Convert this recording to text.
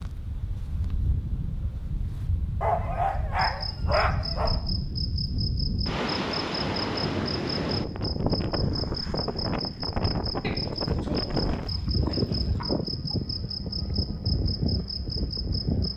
(no speech)